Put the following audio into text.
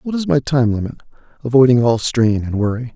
What is my time limit? Avoiding all strain and worry.